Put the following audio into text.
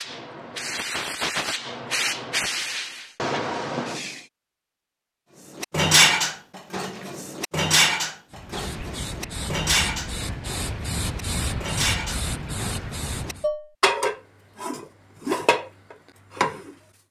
(no speech)